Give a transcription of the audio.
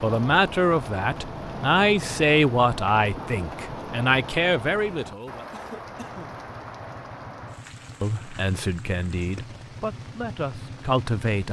For the matter of that, I say what I think, and I care very little what answered Candide. But let us cultivate